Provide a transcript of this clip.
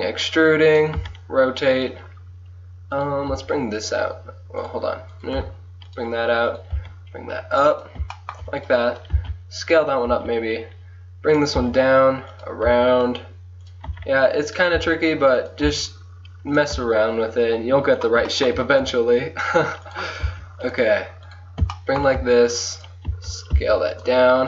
extruding, rotate. Let's bring this out. Well, hold on. Bring that out. Bring that up, like that. Scale that one up maybe. Bring this one down, around. Yeah, it's kind of tricky, but just mess around with it and you'll get the right shape eventually. Okay, bring like this, scale that down.